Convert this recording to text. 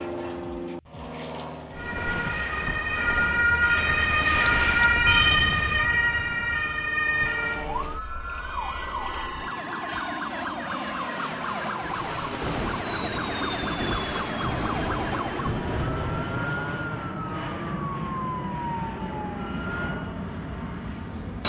(no speech)